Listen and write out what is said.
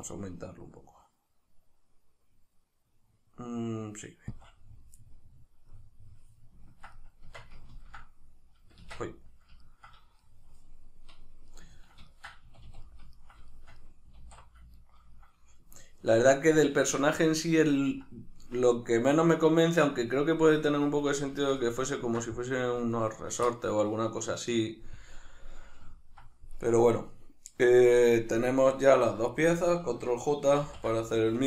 Vamos a aumentarlo un poco. Sí, venga. Uy. La verdad que del personaje en sí, lo que menos me convence, aunque creo que puede tener un poco de sentido que fuese como si fuese unos resortes o alguna cosa así. Pero bueno, tenemos ya las dos piezas, Control J para hacer el